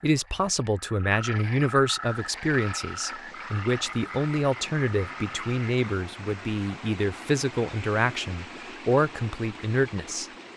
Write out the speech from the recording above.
It is possible to imagine a universe of experiences in which the only alternative between neighbors would be either physical interaction or complete inertness.